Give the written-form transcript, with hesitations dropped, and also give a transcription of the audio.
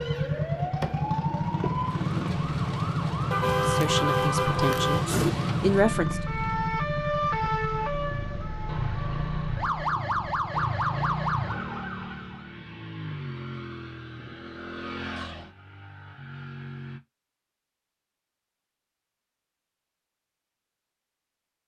Assertion of these potentials in reference to